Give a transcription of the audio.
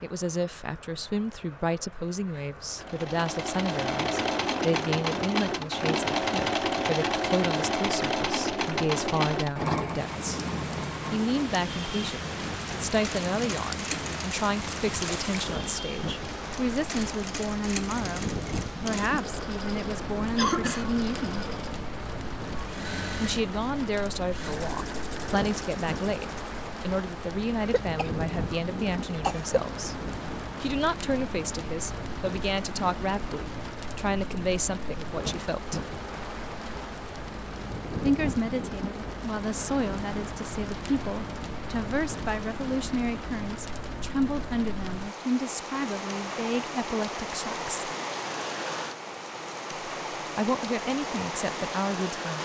It was as if, after a swim through bright opposing waves, with a blast of sun in their eyes, they had gained an inlet in the shades of the pier, where they could float on the still surface, and gaze far down into the depths. He leaned back impatiently, stifling another yawn, and trying to fix his attention on the stage. Resistance was born on the morrow. Perhaps, even, it was born on the preceding evening. When she had gone, Darrow started for a walk, planning to get back late, in order that the reunited family might have the end of the afternoon to themselves. He did not turn her face to his, but began to talk rapidly, trying to convey something of what she felt. Thinkers meditated, while the soil, that is to say the people, traversed by revolutionary currents, trembled under them with indescribably vague epileptic shocks. I won't regret anything except that our good time